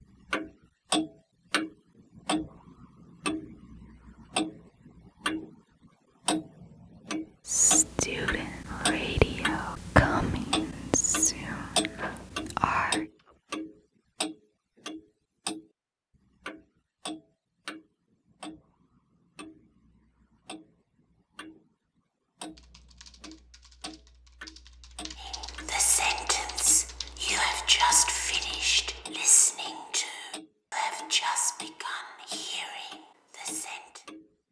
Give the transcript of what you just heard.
Student radio coming soon. Art. The sentence you have just finished listening to, you have just begun hearing the sentence.